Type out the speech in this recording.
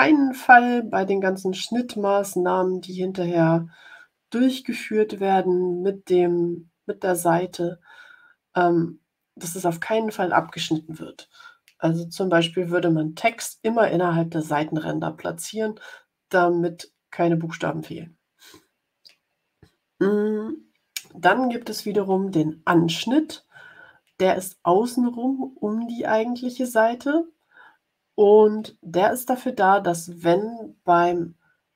keinen Fall bei den ganzen Schnittmaßnahmen, die hinterher durchgeführt werden mit der Seite, dass es auf keinen Fall abgeschnitten wird. Also zum Beispiel würde man Text immer innerhalb der Seitenränder platzieren, damit keine Buchstaben fehlen. Dann gibt es wiederum den Anschnitt. Der ist außenrum um die eigentliche Seite und der ist dafür da, dass wenn beim